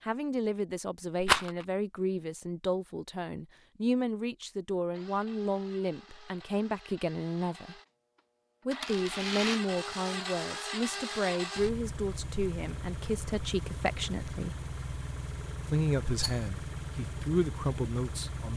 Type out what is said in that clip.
Having delivered this observation in a very grievous and doleful tone, Newman reached the door in one long limp and came back again in another. With these and many more kind words, Mr. Bray drew his daughter to him and kissed her cheek affectionately. Flinging up his hand, he threw the crumpled notes on